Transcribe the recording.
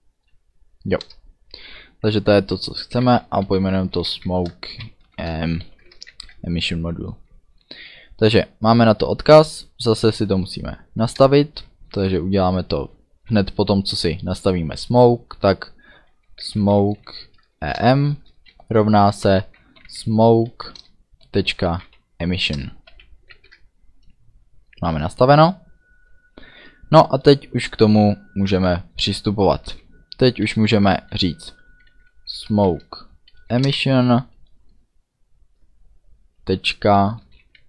Jo. Takže to je to, co chceme a pojmenujeme to Smoke Emission Module. Takže máme na to odkaz, zase si to musíme nastavit, takže uděláme to hned po tom, co si nastavíme Smoke, tak Smoke EM rovná se Smoke.emission. Máme nastaveno. No a teď už k tomu můžeme přistupovat. Teď už můžeme říct Smoke Emission